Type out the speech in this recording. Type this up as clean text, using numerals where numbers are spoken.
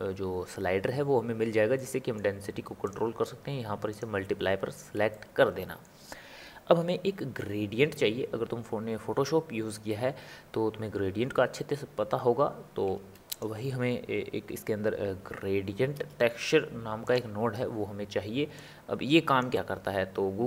जो स्लाइडर है वो हमें मिल जाएगा, जिससे कि हम डेंसिटी को कंट्रोल कर सकते हैं। यहाँ पर इसे मल्टीप्लाई पर सेलेक्ट कर देना। अब हमें एक ग्रेडियंट चाहिए। अगर तुम फ़ोन में फ़ोटोशॉप यूज़ किया है तो तुम्हें ग्रेडियंट का अच्छे से पता होगा। तो वही हमें एक इसके अंदर ग्रेडियंट टेक्सचर नाम का एक नोड है, वो हमें चाहिए। अब ये काम क्या करता है, तो